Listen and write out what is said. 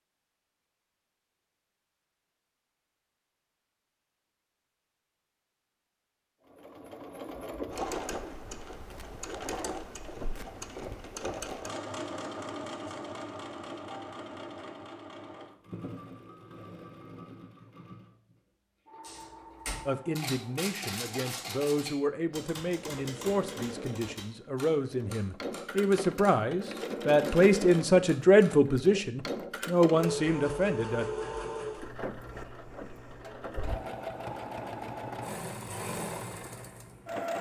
Of indignation against those who were able to make and enforce these conditions arose in him. He was surprised that, placed in such a dreadful position, no one seemed offended at